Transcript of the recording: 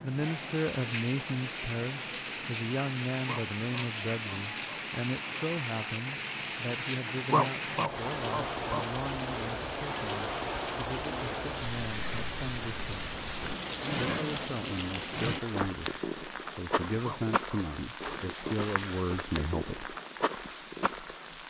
The minister of Nathan's parish was a young man by the name of Dudley, and it so happened that he had driven out to Orloff and longing with Kirkland to visit a sick man at some distance. This I will tell in most careful language, so to give offense to none, if skill of words may help it.